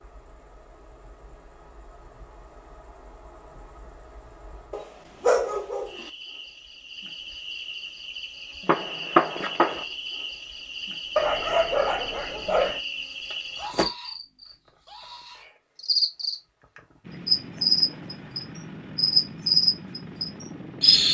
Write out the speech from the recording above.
(no speech)